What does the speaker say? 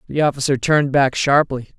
The officer turned back sharply.